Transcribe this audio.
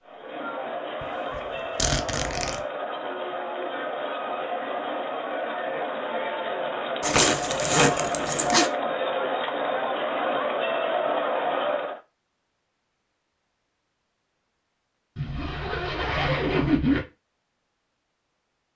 (no speech)